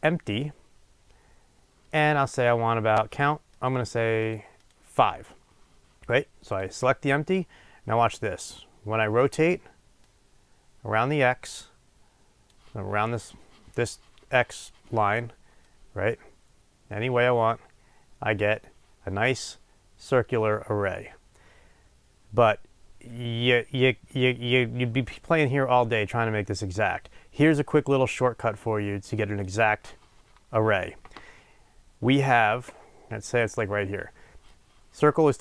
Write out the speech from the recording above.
empty, and I'll say I want about count. I'm going to say 5, right? So I select the empty. Now watch this. When I rotate around the X, around this X line, right? Any way I want, I get a nice circular array. But you'd be playing here all day trying to make this exact. Here's a quick little shortcut for you to get an exact array. We have, let's say it's like right here. Circle is